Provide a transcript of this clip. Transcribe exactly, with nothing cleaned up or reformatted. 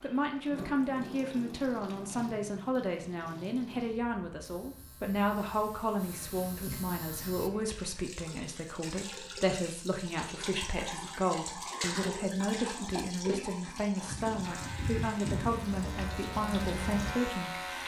But mightn't you have come down here from the Turon on Sundays and holidays now and then and had a yarn with us all? But now the whole colony swarmed with miners who were always prospecting, as they called it, that is, looking out for fresh patches of gold. We would have had no difficulty in arresting the famous Starlight, who under the helpment of the Honourable Saint Virgin